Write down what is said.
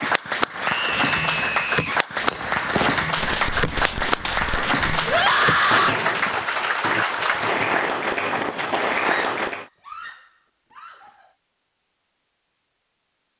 (no speech)